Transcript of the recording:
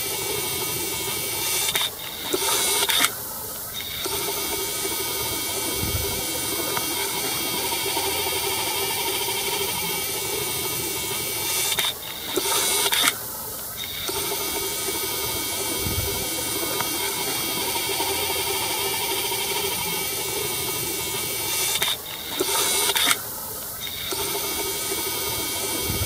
(no speech)